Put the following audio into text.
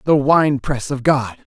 the winepress of God.